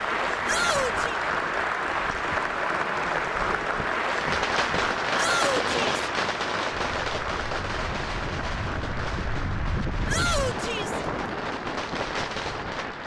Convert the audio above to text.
(no speech)